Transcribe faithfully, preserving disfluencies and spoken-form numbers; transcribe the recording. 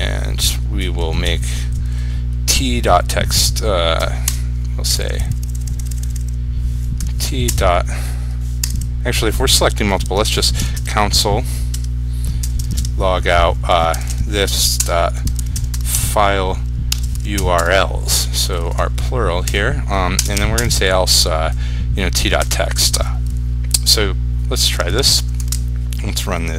and we will make t.text, uh, we'll say t dot, actually if we're selecting multiple, let's just console log out uh, this dot file U R Ls, so our plural here, um, and then we're going to say else, uh, you know, t.text. Uh, so let's try this. Let's run the